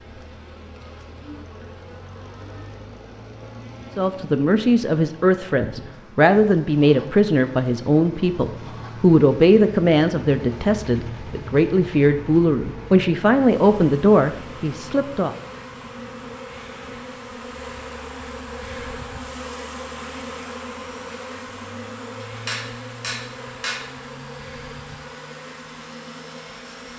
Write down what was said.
himself to the mercies of his Earth friends, rather than be made a prisoner by his own people, who would obey the commands of their detested but greatly feared Boolaroo. When she finally opened the door, he slipped off.